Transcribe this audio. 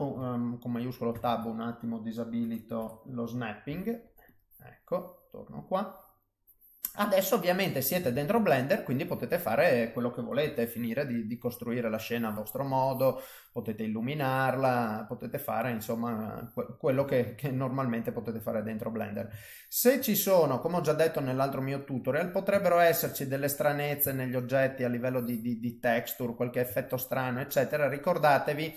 con maiuscolo tab un attimo disabilito lo snapping, ecco, torno qua. Adesso ovviamente siete dentro Blender, quindi potete fare quello che volete, finire di costruire la scena a vostro modo, potete illuminarla, potete fare insomma quello che normalmente potete fare dentro Blender. Se ci sono, come ho già detto nell'altro mio tutorial, potrebbero esserci delle stranezze negli oggetti a livello di texture, qualche effetto strano eccetera, ricordatevi